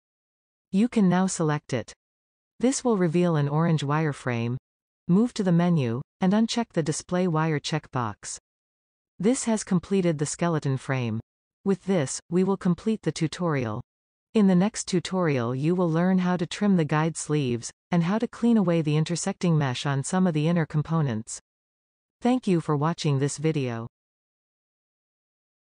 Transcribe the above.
You can now select it. This will reveal an orange wireframe. Move to the menu, and uncheck the Display Wire checkbox. This has completed the skeleton frame. With this, we will complete the tutorial. In the next tutorial you will learn how to trim the guide sleeves, and how to clean away the intersecting mesh on some of the inner components. Thank you for watching this video.